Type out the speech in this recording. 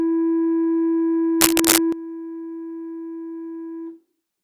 (no speech)